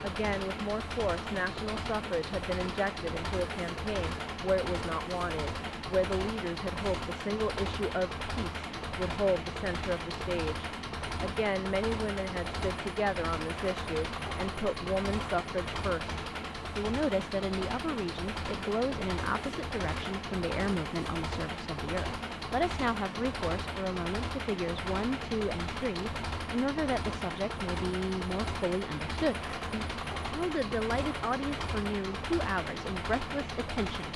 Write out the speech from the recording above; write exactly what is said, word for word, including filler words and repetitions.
Again, with more force, national suffrage had been injected into a campaign where it was not wanted, where the leaders had hoped the single issue of peace would hold the center of the stage. Again, many women had stood together on this issue and put woman suffrage first. You will notice that in the upper regions, it blows in an opposite direction from the air movement on the surface of the Earth. Let us now have recourse for a moment to figures one, two, and three, in order that the subject may be more fully understood. Held a delighted audience for nearly two hours in breathless attention.